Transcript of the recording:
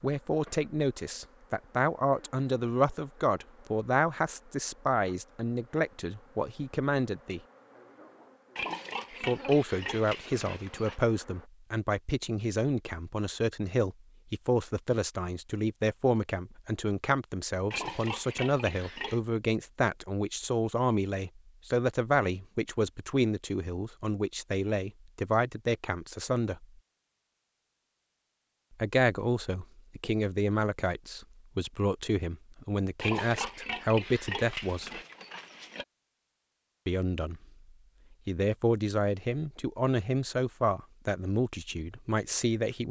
Wherefore take notice that thou art under the wrath of God, for thou hast despised and neglected what he commanded thee. Saul also drew out his army to oppose them, and by pitching his own camp on a certain hill, he forced the Philistines to leave their former camp, and to encamp themselves upon such another hill over against that on which Saul's army lay, so that a valley which was between the two hills on which they lay divided their camps asunder. Agag also, the king of the Amalekites, was brought to him, and when the king asked how bitter death was be undone, he therefore desired him to honor him so far, that the multitude might see that he